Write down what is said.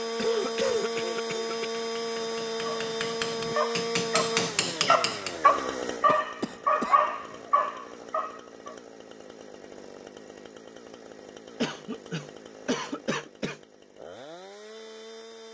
(no speech)